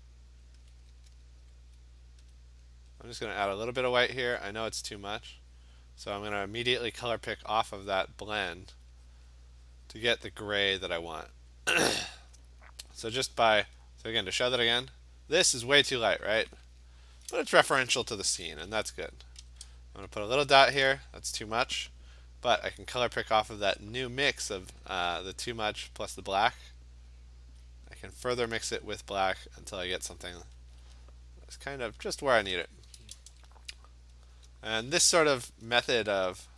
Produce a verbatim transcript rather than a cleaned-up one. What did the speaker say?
I'm just going to add a little bit of white here. I know it's too much, so I'm going to immediately color pick off of that blend to get the gray that I want. So just by, so again, to show that again, this is way too light, right? But it's referential to the scene, and that's good. I'm going to put a little dot here. That's too much. But I can color pick off of that new mix of uh, the too much plus the black. I can further mix it with black until I get something that's kind of just where I need it. And this sort of method of